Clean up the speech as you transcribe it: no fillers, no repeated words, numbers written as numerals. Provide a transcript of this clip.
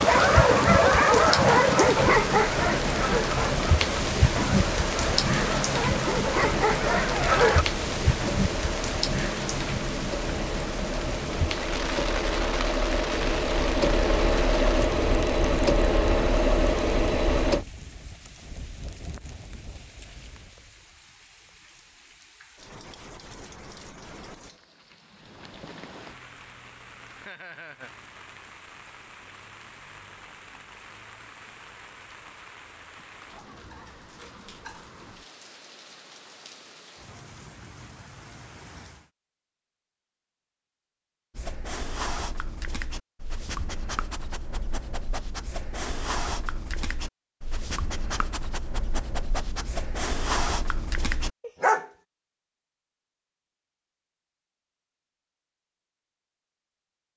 (no speech)